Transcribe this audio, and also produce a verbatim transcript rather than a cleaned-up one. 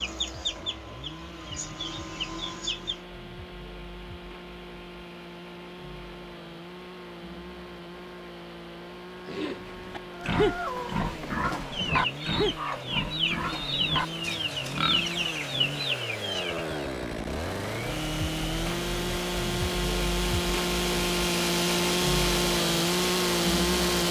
(no speech)